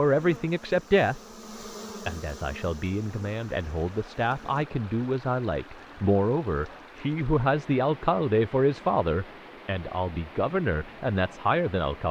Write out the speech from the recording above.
or everything except death. And as I shall be in command and hold the staff, I can do as I like. Moreover, he who has the alcalde for his father, and I'll be governor, and that's higher than alcalde.